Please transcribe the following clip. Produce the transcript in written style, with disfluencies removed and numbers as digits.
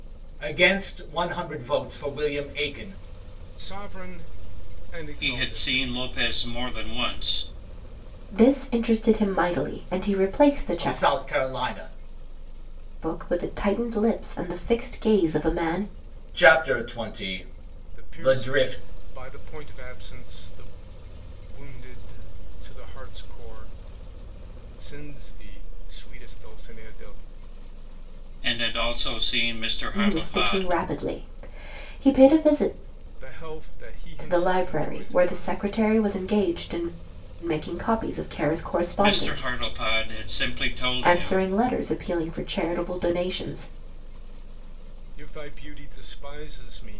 Against 100 votes for William Aiken. Sovereign and exalted. He had seen Lopez more than once. This interested him mightily, and he replaced the check. South Carolina. Book with the tightened lips and the fixed gaze of a man. Chapter 20. The Drift. By the point of absence, the wounded to the heart's core, sends the sweetest Dulcinea del. And had also seen Mr. Hartleford. He was thinking rapidly. He paid a visit to the library, where the secretary was engaged in making copies of Kara's correspondence. Mr. Hartlepod had simply told him, answering letters appealing for charitable donations. If thy beauty despises me,